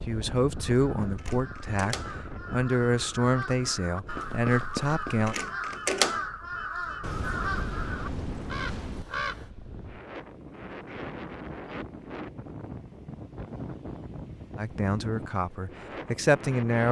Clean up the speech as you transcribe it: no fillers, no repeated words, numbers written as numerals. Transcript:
She was hove to on the port tack under a storm staysail, and her topgallant back down to her copper, excepting a narrow